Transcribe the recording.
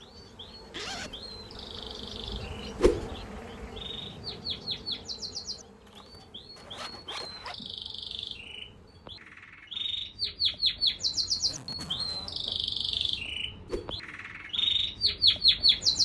(no speech)